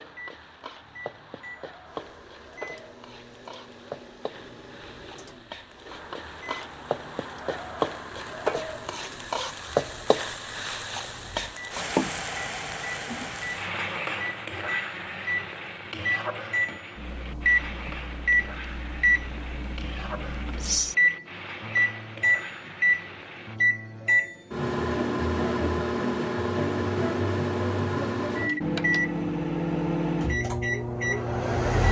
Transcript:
(no speech)